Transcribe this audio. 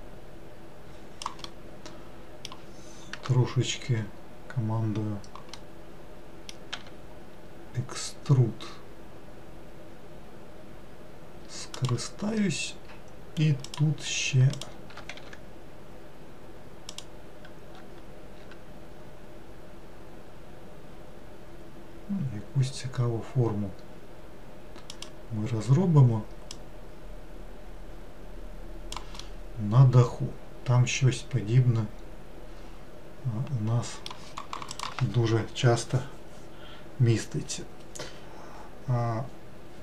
трошечки командою Extrude скористаюсь, і тут ще якусь цікаву форму ми розробимо на даху. Там щось подібне у нас дуже часто міститься.